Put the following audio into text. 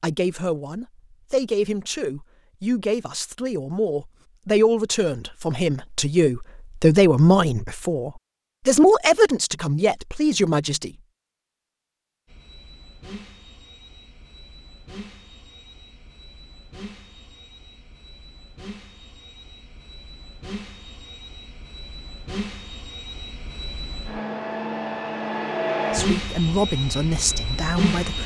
I gave her 1. They gave him 2. You gave us 3 or more. They all returned from him to you, though they were mine before. There's more evidence to come yet, please your majesty. Sweet and robins are nesting down by the